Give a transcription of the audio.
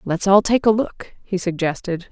"Let's all take a look," he suggested.